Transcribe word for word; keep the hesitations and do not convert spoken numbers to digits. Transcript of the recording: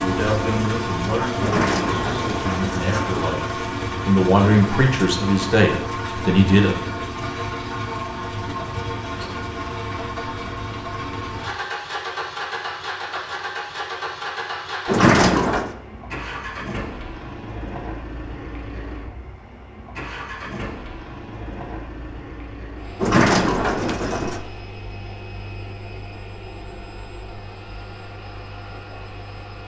delving into the most wonderful mysteries in the afterlife from the wandering preachers of his day. Then he did it.